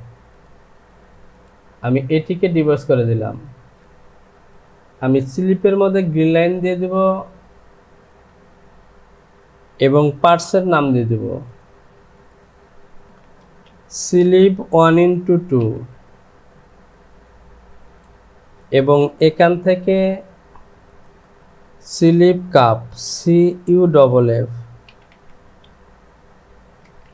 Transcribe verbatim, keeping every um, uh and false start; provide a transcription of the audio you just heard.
আমি এটিকে ডিবক্স করে দিলাম। আমি স্লিপের মধ্যে গ্রিন লাইন দিয়ে দেব এবং পার্টসের নাম দিয়ে দেব স্লিপ ওয়ান ইন্টু টু এবং এখান থেকে slip cup C U double F